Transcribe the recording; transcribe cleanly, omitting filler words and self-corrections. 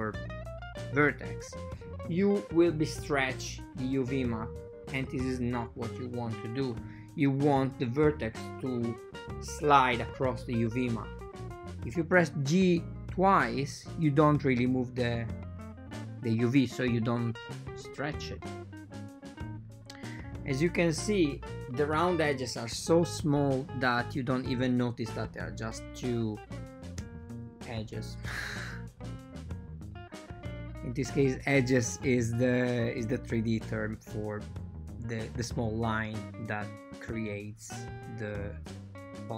or vertex, you will be stretch the UV map, and this is not what you want to do. You want the vertex to slide across the UV map. If you press G twice, you don't really move the UV, so you don't stretch it. As you can see, the round edges are so small that you don't even notice that they are just two edges. In this case, edges is the 3D term for the small line that creates the